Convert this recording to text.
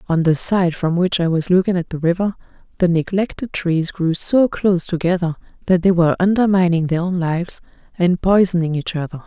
On the side from which I was looking at the river, the neglected trees grew so close together that they were undermining their own lives and poisoning each other.